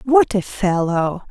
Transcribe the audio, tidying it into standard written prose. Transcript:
What a fellow!